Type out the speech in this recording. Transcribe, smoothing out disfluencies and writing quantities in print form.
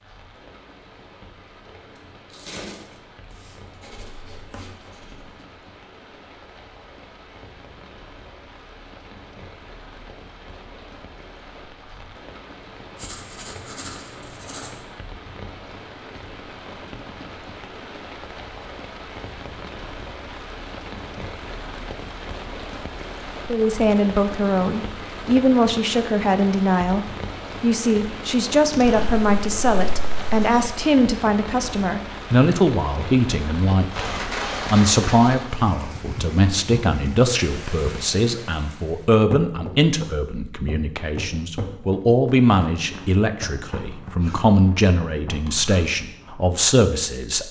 Lily's hand in both her own, even while she shook her head in denial. You see, she's just made up her mind to sell it, and asked him to find a customer. In a little while, heating and light, and the supply of power for domestic and industrial purposes and for urban and interurban communications will all be managed electrically from common generating station of services